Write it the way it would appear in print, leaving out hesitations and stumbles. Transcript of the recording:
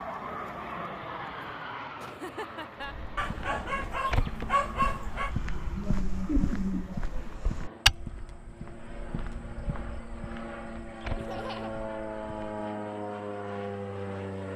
(no speech)